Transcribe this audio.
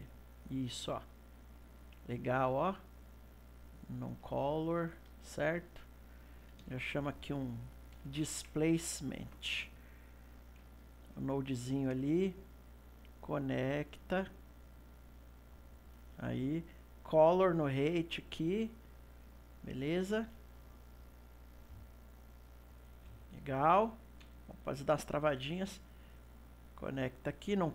Isso, ó. Legal, ó. Non-color, certo? Eu chamo aqui um displacement. O nodezinho ali. Conecta. Aí. Color no rate aqui. Beleza? Legal. Vamos fazer das travadinhas. Conecta aqui. Não